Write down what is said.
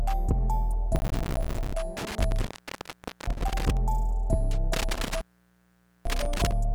(no speech)